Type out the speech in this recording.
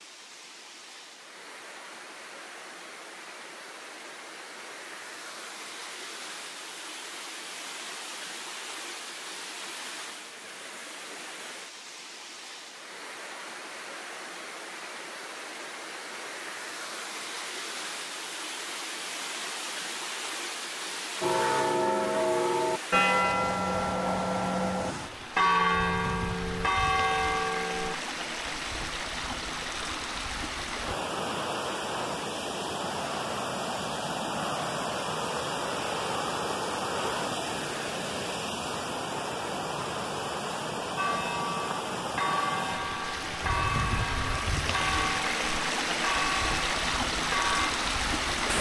(no speech)